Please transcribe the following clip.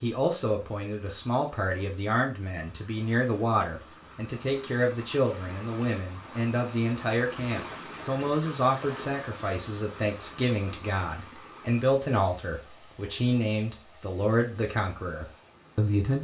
He also appointed a small party of the armed men to be near the water, and to take care of the children and the women, and of the entire camp. So Moses offered sacrifices of thanksgiving to God, and built an altar, which he named the Lord the Conqueror.